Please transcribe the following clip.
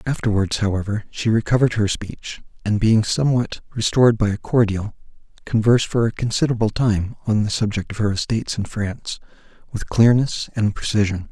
Afterwards, however, she recovered her speech, and being somewhat restored by a cordial, conversed for a considerable time on the subject of her estates in France, with clearness and precision.